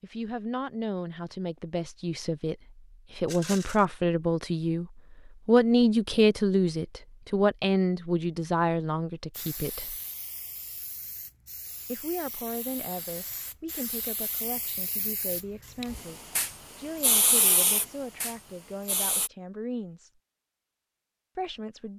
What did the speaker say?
If you have not known how to make the best use of it, if it was unprofitable to you, what need you care to lose it? To what end would you desire longer to keep it? If we are poorer than ever, we can take up a collection to defray the expenses. Julia and Kitty would look so attractive going about with tambourines. Fresh mints would